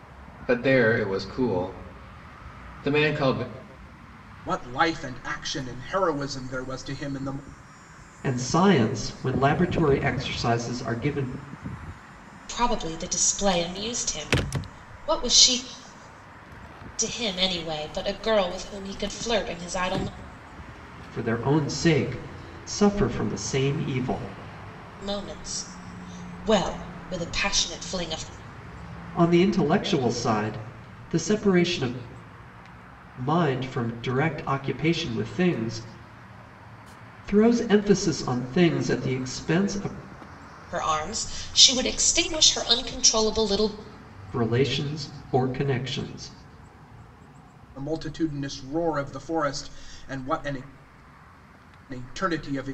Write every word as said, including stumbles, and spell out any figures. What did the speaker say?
But there it was cool. The man called... What life and action and heroism there was to him in the... And science, when laboratory exercises are given... Probably the display amused him. What was she to him anyway, but a girl with whom he could flirt in his idle... For their own sake, suffer from the same evil. Moments. Well, with a passionate fling of... On the intellectual side, the separation of mind from direct occupation with things throws emphasis on things at the expense of her arms. She would extinguish her uncontrollable little relations or connections. The multitudinous roar of the forest, and what an, an eternity of